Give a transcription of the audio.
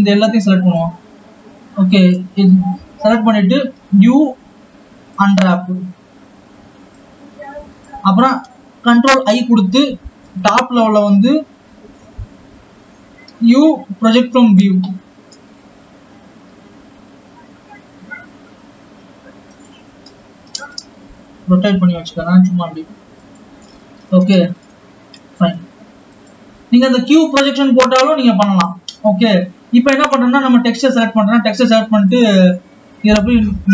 இந்த எல்லாத்தையும் செலக்ட் பண்ணுவோம். ஓகே, செலக்ட் பண்ணிட்டு நியூ அன்ராப், அப்புறம் கண்ட்ரோல் ஐ கொடுத்து டாப் லெவல்ல வந்து you project from view. Rotate பண்ணி வச்சுக்கலாம் சும்மா அப்படி. Okay fine. நீங்க அந்த கியூ ப்ரொஜெக்ஷன் போட்டாலும் நீங்க பண்ணலாம். ஓகே, இப்போ என்ன பண்றோம்னா நம்ம டெக்ஸ்டை செலக்ட் பண்றோம். டெக்ஸ்டை செலக்ட் பண்ணிட்டு இதுல போய்